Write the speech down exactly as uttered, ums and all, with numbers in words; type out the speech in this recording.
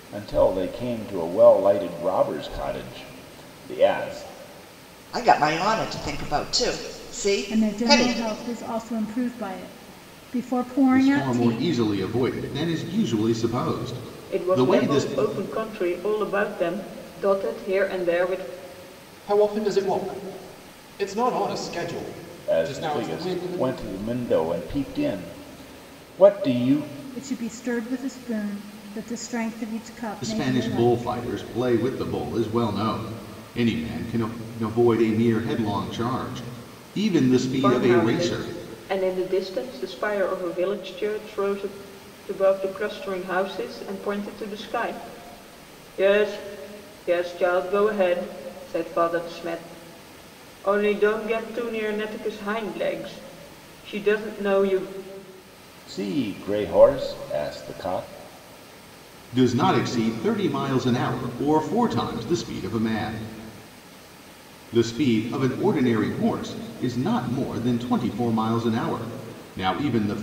until they came to a well-lighted robber's cottage. The ass. I got my honor to think about, too. See? And their general Penny. health is also improved by it. Before pouring it's out far tea, more easily avoided than is usually supposed. It was the way this open country all about them, dotted here and there with... How often does it walk? It's not on a schedule. As Just now Figgis went to the window and peeped in. What do you... It should be stirred with a spoon, that the strength of each cup... The Spanish bullfighters play with the bull is well known. Any man can avoid a mere headlong charge, even the speed of a racer. And in the distance, the spire of a village church rose above the clustering houses and pointed to the sky. Yes, yes, child, go ahead, said Father De Smet. Only don't get too near Netteke's hind legs. She doesn't know you. See, Grey Horse, asked the cock. Does not exceed thirty miles an hour, or four times the speed of a man. The speed of an ordinary horse is not more than twenty-four miles an hour. Now even the